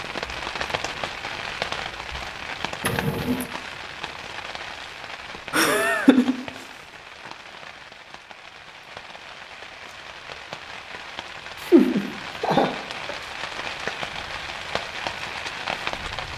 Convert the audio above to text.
(no speech)